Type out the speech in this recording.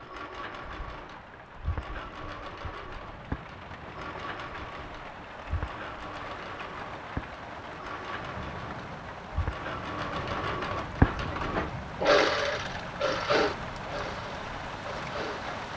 (no speech)